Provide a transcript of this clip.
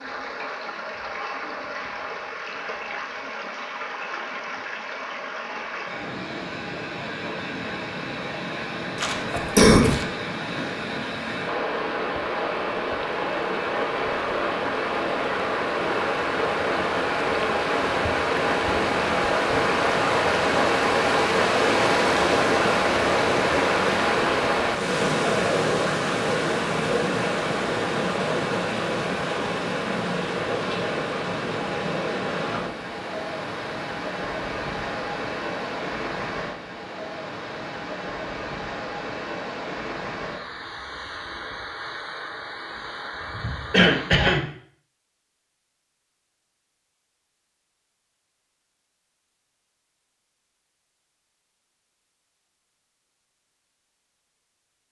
(no speech)